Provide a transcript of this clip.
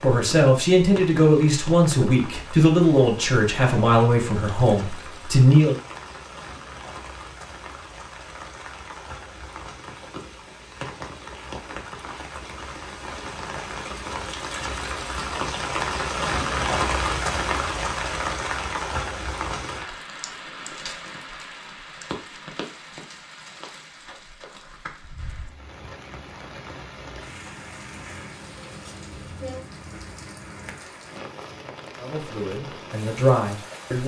For herself, she intended to go at least once a week to the little old church half a mile away from her home, to kneel fluid and the dry.